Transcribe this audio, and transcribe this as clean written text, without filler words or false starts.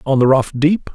On the Rough Deep,